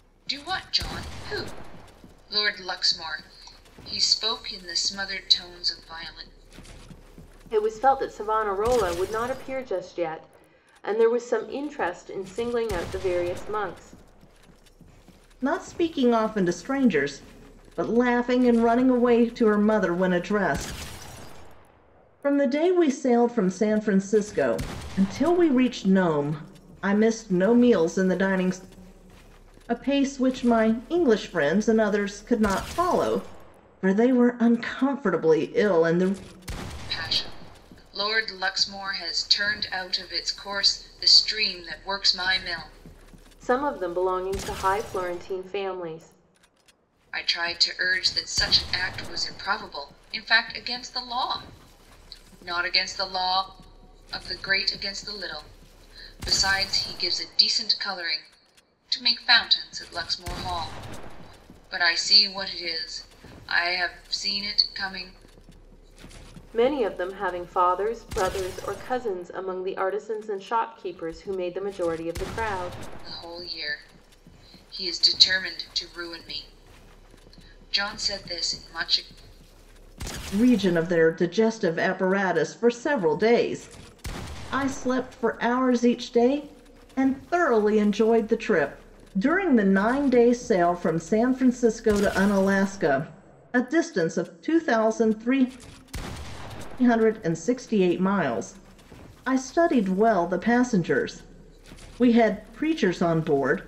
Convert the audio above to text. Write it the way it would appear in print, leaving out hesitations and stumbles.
Do what, John? Who? Lord Luxmore. He spoke in the smothered tones of violence. It was felt that Savonarola would not appear just yet, and there was some interest in singling out the various monks. Not speaking often to strangers, but laughing and running away to her mother when addressed. From the day we sailed from San Francisco until we reached Nome, I missed no meals in the dining, a pace which my English friends and others could not follow, for they were uncomfortably ill and the passion. Lord Luxmore has turned out of its course the stream that works my mill. Some of them belonging to high Florentine families. I tried to urge that such an act was improbable, in fact against the law. Not against the law of the great against the little. Besides, he gives a decent coloring to make fountains at Luxmore Hall. But I see what it is. I have seen it coming. Many of them having fathers, brothers, or cousins among the artisans and shopkeepers who made the majority of the crowd. The whole year. He is determined to ruin me. John said this in much region of their digestive apparatus for several days. I slept for hours each day and thoroughly enjoyed the trip. During the 9-day sail from San Francisco to Unalaska, a distance of 2,368 miles, I studied well the passengers. We had preachers on board,